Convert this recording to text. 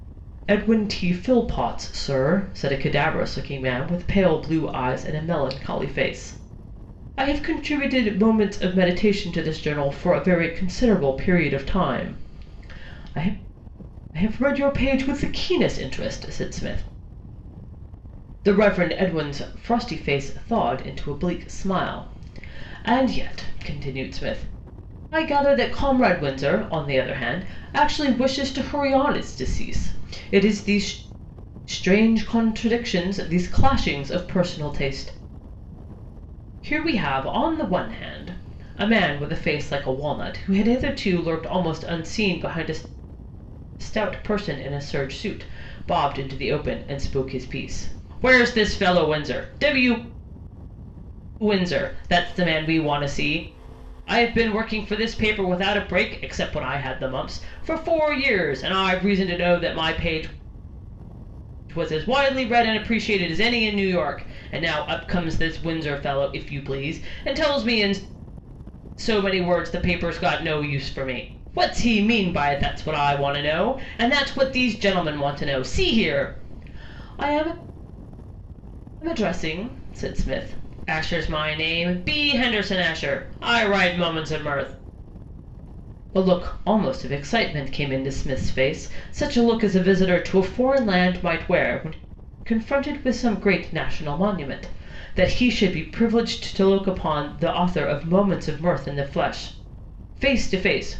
"Edwin T. Philpotts, sir," said a cadaverous looking man with pale blue eyes and a melancholy face. "I have contributed Moments of Meditation to this journal for a very considerable period of time." "I have read your page with the keenest interest," said Psmith. The Reverend Edwin's frosty face thawed into a bleak smile. "And yet," continued Psmith, "I gather that Comrade Windsor, on the other hand, actually wishes to hurry on its decease. It is these strange contradictions, these clashings of personal taste. Here we have, on the one hand, a man with a face like a walnut, who had hitherto lurked almost unseen behind a stout person in a serge suit, bobbed into the open, and spoke his piece. "Where's this fellow Windsor? W. Windsor. That's the man we want to see. I have been working for this paper without a break, except when I had the mumps, for 4 years, and I've reason to know that my page was as widely read and appreciated as any in New York. And now up comes this Windsor fellow, if you please, and tells me in so many words the paper's got no use for me. What's he mean by it? That's what I want to know, and that's what these gentlemen want to know. See here." "I am addressing," said Psmith. "Asher's my name. B. Henderson Asher. I write Moments of Mirth." A look almost of excitement came into Psmith's face, such a look as a visitor to a foreign land might wear when confronted with some great national monument. That he should be privileged to look upon the author of Moments of Mirth in the flesh, face to face,